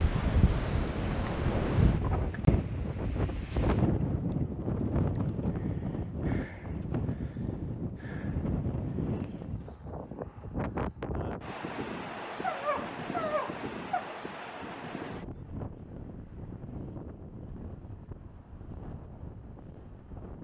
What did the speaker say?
(no speech)